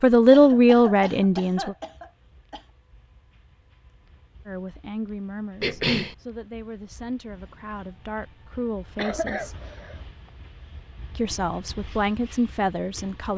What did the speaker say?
For the little real red Indians were with angry murmurs, so that they were the center of a crowd of dark, cruel faces. Yourselves with blankets and feathers and colors.